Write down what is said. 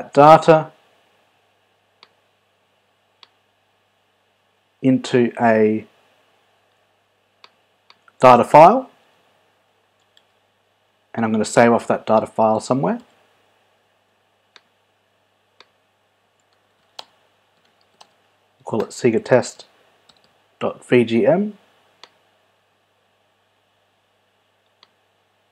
data into a data file, and I'm going to save off that data file somewhere. Call it SIGAtest.vgm.